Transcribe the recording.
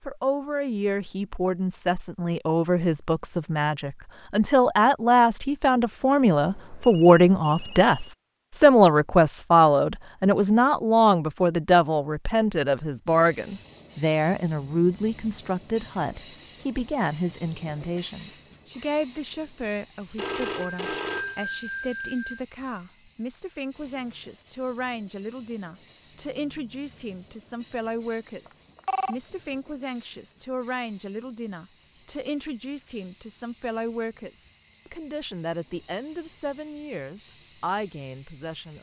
For over a year he pored incessantly over his books of magic, until at last he found a formula for warding off death. Similar requests followed, and it was not long before the devil repented of his bargain. There, in a rudely constructed hut, he began his incantations. She gave the chauffeur a whispered order as she stepped into the car. Mr. Fink was anxious to arrange a little dinner to introduce him to some fellow workers. Mr. Fink was anxious to arrange a little dinner to introduce him to some fellow workers. Condition that at the end of 7 years, I gain possession